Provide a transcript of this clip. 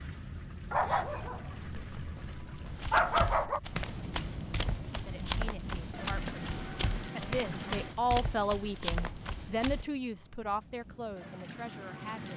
That it hated me apart from me. At this they all fell a weeping. Then the two youths put off their clothes, and the treasurer had